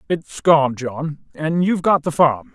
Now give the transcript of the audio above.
It's gone, John, and you've got the farm.